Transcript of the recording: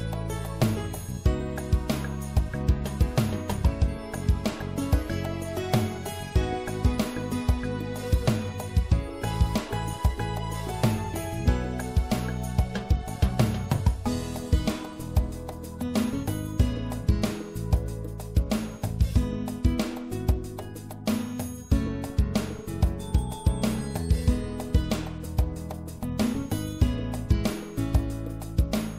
(no speech)